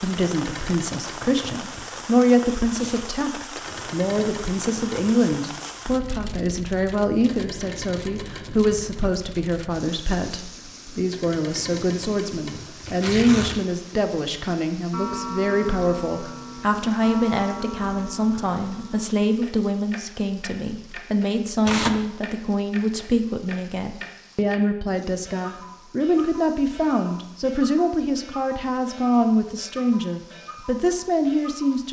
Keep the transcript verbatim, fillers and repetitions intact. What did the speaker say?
It isn't the Princess of Christian, nor yet the Princess of Teck, nor the Princess of England. Poor Papa isn't very well either, said Sophie, who was supposed to be her father's pet. These royalists are good swordsmen, and the Englishman is devilish cunning and looks very powerful. After I had been out of the cabin some time, a slave of the women's came to me, and made sign to me that the Queen would speak with me again. Bien, replied Desgas. Reuben could not be found, so presumably his cart has gone with the stranger. But this man here seems to